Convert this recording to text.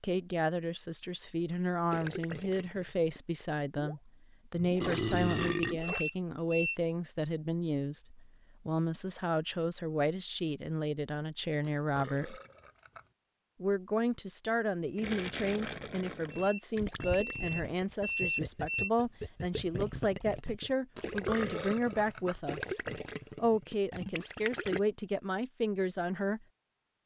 Kate gathered her sister's feet in her arms and hid her face beside them. The neighbors silently began taking away things that had been used, while Mrs. Howe chose her whitest sheet and laid it on a chair near Robert. "We're going to start on the evening train, and if her blood seems good and her ancestors respectable, and she looks like that picture, we're going to bring her back with us. Oh, Kate, I can scarcely wait to get my fingers on her."